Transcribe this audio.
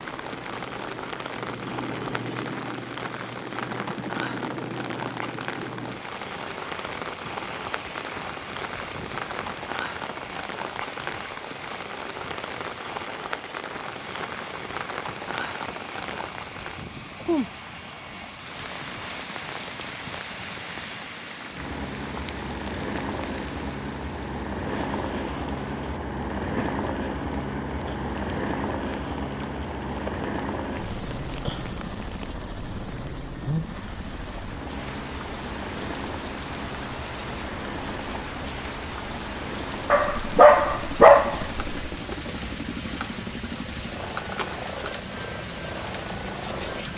Kum.